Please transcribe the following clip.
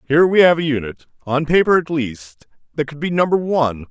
Here we have a unit, on paper at least, that could be number 1